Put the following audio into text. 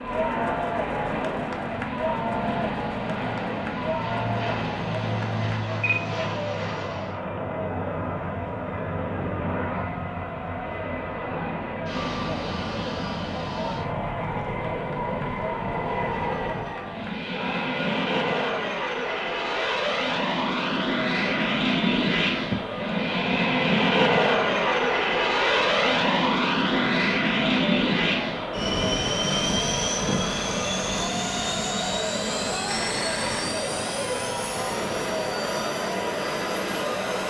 (no speech)